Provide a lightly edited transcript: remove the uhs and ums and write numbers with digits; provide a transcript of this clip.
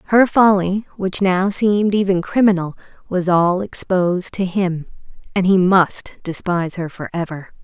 Her folly, which now seemed even criminal, was all exposed to him, and he must despise her forever.